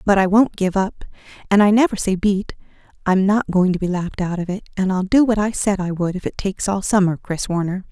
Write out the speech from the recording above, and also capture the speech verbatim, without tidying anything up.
But I won't give up, and I never say beat. I'm not going to be laughed out of it, and I'll do what I said I would if it takes all summer, Chris Warner.